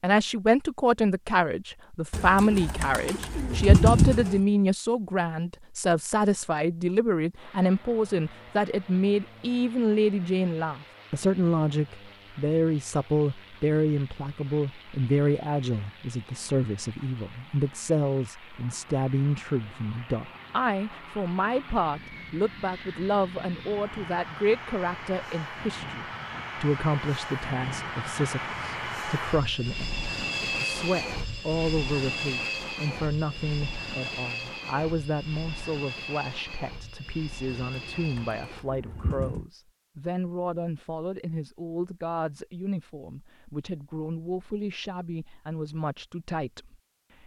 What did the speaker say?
And as she went to court in the carriage, the family carriage, she adopted a demeanor so grand, self-satisfied, deliberate, and imposing that it made even Lady Jane laugh. A certain logic, very supple, very implacable, and very agile, is at the service of evil, and excels in stabbing truth in the dark. I, for my part, look back with love and awe to that great character in history. To accomplish the task of Sisyphus, to crush him, to sweat all over repeat, and for nothing at all. I was that morsel of flesh pecked to pieces on a tomb by a flight of crows. Then Rawdon followed in his old guard's uniform, which had grown woefully shabby and was much too tight.